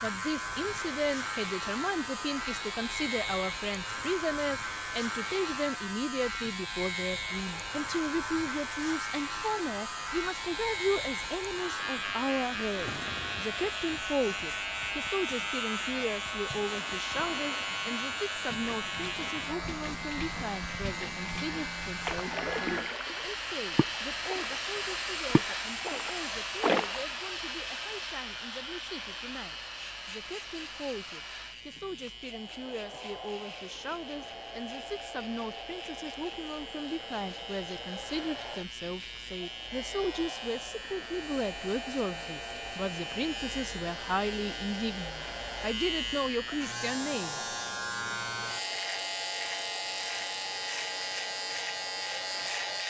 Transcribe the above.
But this incident had determined the Pinkies to consider our friends prisoners and to take them immediately before their queen. And to reprove your truth and honor, we must regard you as enemies of our race. The captain faltered, his soldiers peering curiously over his shoulders, and the 6 sub-nosed princesses looking on from behind rather considered themselves free. And say that all the soldiers together and tell all the people there's going to be a high time in the Blue City tonight. The captain faltered, his soldiers peering curiously over his shoulders, and the 6 sub-nosed princesses looking on from behind where they considered themselves safe. The soldiers were secretly glad to observe this, but the princesses were highly indignant. I didn't know your Christian name.